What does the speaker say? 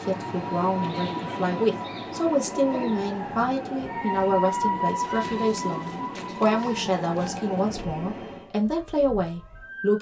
yet feel grown and ready to fly with. So we still remain quietly in our resting place for a few days longer, when we shed our skin once more, and then fly away, looking